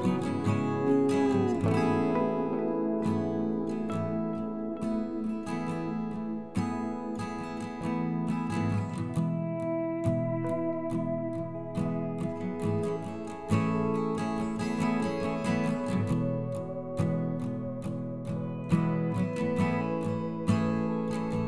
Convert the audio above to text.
(no speech)